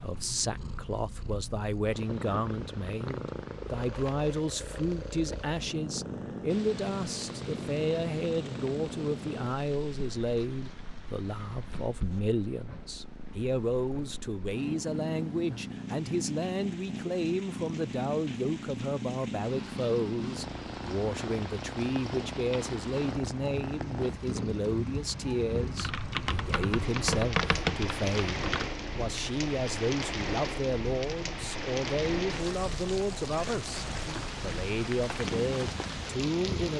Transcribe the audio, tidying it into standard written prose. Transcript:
Of sackcloth was thy wedding garment made, thy bridal's fruit is ashes, in the dust the fair-haired daughter of the isles is laid, the love of millions. He arose to raise a language, and his land reclaim from the dull yoke of her barbaric foes, watering the tree which bears his lady's name with his melodious tears. He gave himself to fame. Was she as those who love their lords, or they who love the lords of others? The lady of the bird, tuned in a